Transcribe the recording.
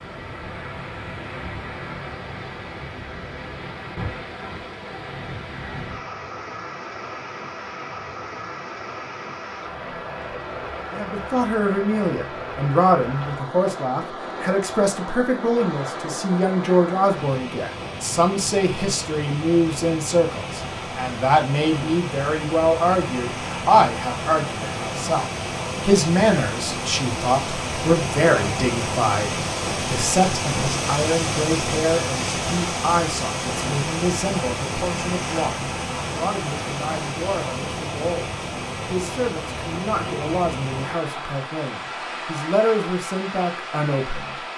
I bethought her of Amelia, and Rawdon, with a horse laugh, had expressed a perfect willingness to see young George Osborne again. Some say history moves in circles, and that may be very well argued. I have argued it myself. His manners, she thought, were very dignified. The set of his iron gray hair and his deep eye sockets made him resemble the portrait of one. Rawdon was denied the door of Mr. Gold. His servants could not get a lodgment in the house of Park Lane. His letters were sent back unopened.